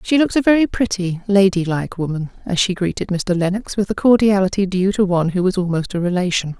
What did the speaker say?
She looked a very pretty, ladylike woman, as she greeted Mr. Lennox with the cordiality due to one who was almost a relation.